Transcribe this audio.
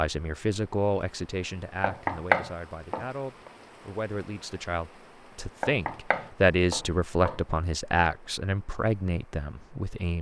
a mere physical excitation to act in the way desired by the adult, or whether it leads the child to think, that is, to reflect upon his acts and impregnate them with aim.